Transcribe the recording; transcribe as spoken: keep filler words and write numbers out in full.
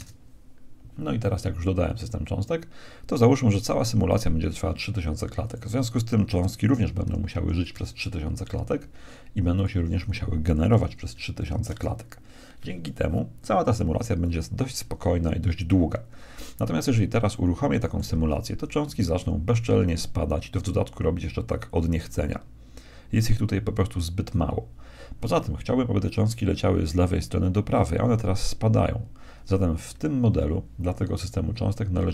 No i teraz jak już dodałem system cząstek, to załóżmy, że cała symulacja będzie trwała trzy tysiące klatek. W związku z tym cząstki również będą musiały żyć przez trzy tysiące klatek i będą się również musiały generować przez trzy tysiące klatek. Dzięki temu cała ta symulacja będzie dość spokojna i dość długa. Natomiast jeżeli teraz uruchomię taką symulację, to cząstki zaczną bezczelnie spadać i to w dodatku robić jeszcze tak od niechcenia. Jest ich tutaj po prostu zbyt mało. Poza tym chciałbym, aby te cząstki leciały z lewej strony do prawej, a one teraz spadają. Zatem w tym modelu dla tego systemu cząstek należy